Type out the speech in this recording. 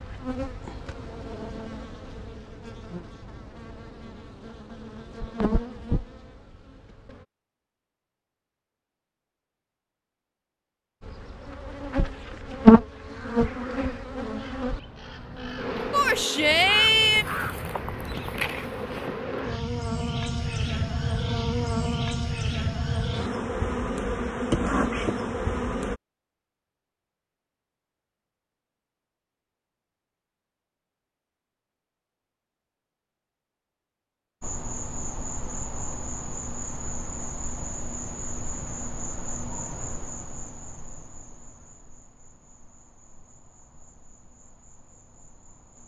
For shame!